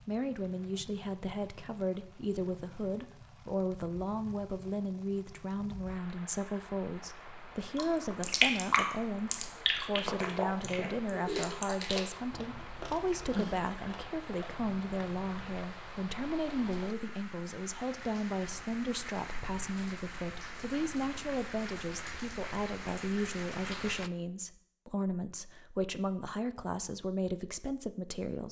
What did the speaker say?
Married women usually had the head covered either with a hood or with a long web of linen wreathed round and round in several folds. The heroes of the Fena of Erin, before sitting down to their dinner after a hard day's hunting, always took a bath and carefully combed their long hair. When terminating below the ankles, it was held down by a slender strap passing under the foot. To these natural advantages the people added by the usual artificial means ornaments, which among the higher classes were made of expensive materials.